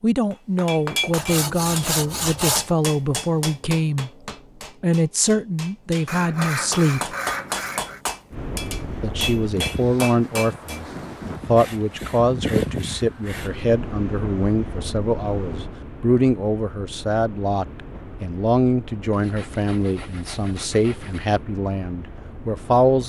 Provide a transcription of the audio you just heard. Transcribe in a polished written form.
We don't know what they've gone through with this fellow before we came, and it's certain they've had no sleep. That she was a forlorn orphan, a thought which caused her to sit with her head under her wing for several hours, brooding over her sad lot and longing to join her family in some safe and happy land, where fowls